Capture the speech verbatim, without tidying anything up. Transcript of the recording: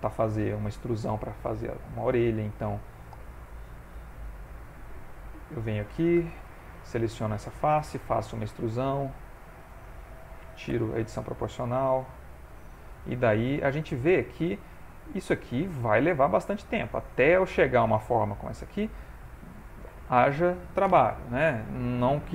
para fazer uma extrusão, para fazer uma orelha. Então eu venho aqui, seleciono essa face, faço uma extrusão, tiro a edição proporcional, e daí a gente vê que isso aqui vai levar bastante tempo. Até eu chegar a uma forma como essa aqui, haja trabalho, né? Não que